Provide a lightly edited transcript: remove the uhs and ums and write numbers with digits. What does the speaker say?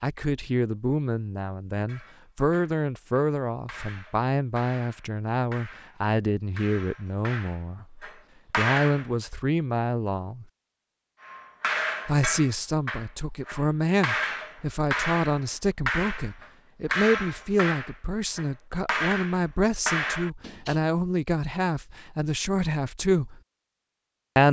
I could hear the booming now and then, further and further off, and by, after an hour, I didn't hear it no more. The island was 3 mile long. If I see a stump, I took it for a man. If I trod on a stick and broke it, it made me feel like a person had cut one of my breasts in two, and I only got half, and the short half too.